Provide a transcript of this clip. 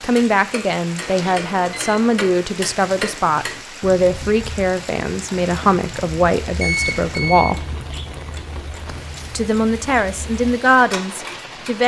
Coming back again, they had had some ado to discover the spot where their 3 caravans made a hummock of white against a broken wall. To them on the terrace and in the gardens,